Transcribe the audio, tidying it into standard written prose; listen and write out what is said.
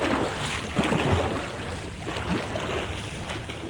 (no speech)